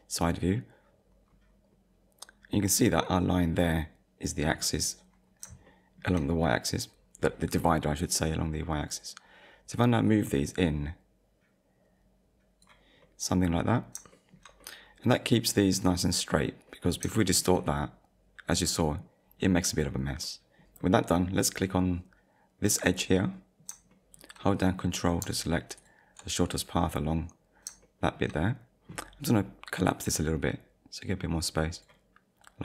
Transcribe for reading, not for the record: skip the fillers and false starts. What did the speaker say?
side view. And you can see that our line there is the axis, along the y-axis, the divider I should say, along the y-axis. So if I now move these in, something like that, and that keeps these nice and straight, because if we distort that, as you saw, it makes a bit of a mess. With that done, let's click on this edge here, hold down Control to select the shortest path along that bit there. I'm just going to collapse this a little bit so you get a bit more space.